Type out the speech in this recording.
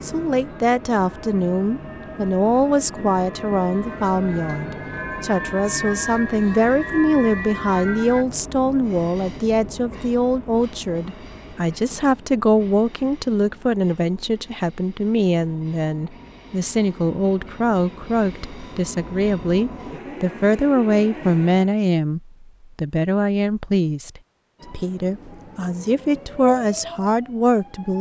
So late that afternoon, when all was quiet around the farmyard, Chandra saw something very familiar behind the old stone wall at the edge of the old orchard. "I just have to go walking to look for an adventure to happen to me, and then," the cynical old crow croaked disagreeably, "the further away from men I am, the better I am pleased." Peter, as if it were as hard work to believe